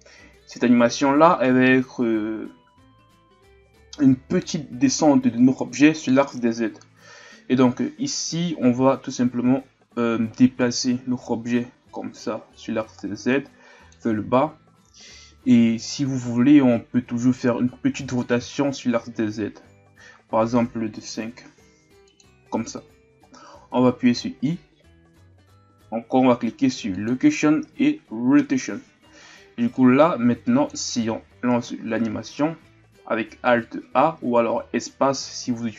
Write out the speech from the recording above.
Cette animation-là, elle va être une petite descente de notre objet sur l'axe des Z. Et donc ici, on va tout simplement déplacer notre objet comme ça sur l'axe des Z vers le bas. Et si vous voulez, on peut toujours faire une petite rotation sur l'axe des Z. Par exemple de 5. Comme ça. On va appuyer sur I. Encore, on va cliquer sur Location et Rotation. Du coup là, maintenant, si on lance l'animation avec Alt A ou alors espace si vous